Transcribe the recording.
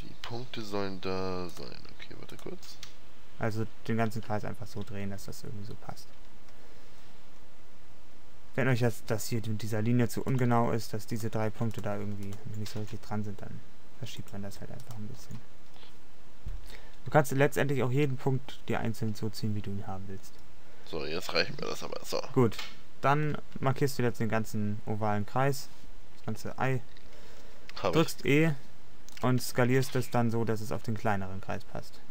Die Punkte sollen da sein. Okay, warte kurz. Also den ganzen Kreis einfach so drehen, dass das irgendwie so passt. Wenn euch jetzt das hier mit dieser Linie zu ungenau ist, dass diese 3 Punkte da irgendwie nicht so richtig dran sind, dann verschiebt man das halt einfach ein bisschen. Du kannst letztendlich auch jeden Punkt dir einzeln so ziehen, wie du ihn haben willst. So, jetzt reicht mir das aber. So. Gut, dann markierst du jetzt den ganzen ovalen Kreis, das ganze Ei, drückst E und skalierst es dann so, dass es auf den kleineren Kreis passt.